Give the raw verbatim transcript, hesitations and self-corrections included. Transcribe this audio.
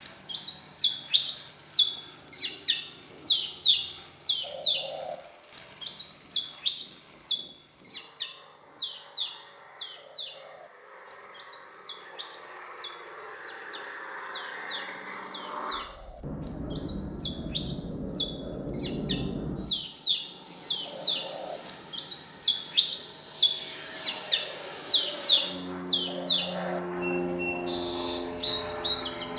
(no speech)